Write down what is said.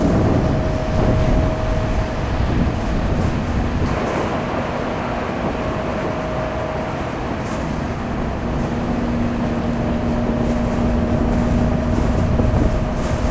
(no speech)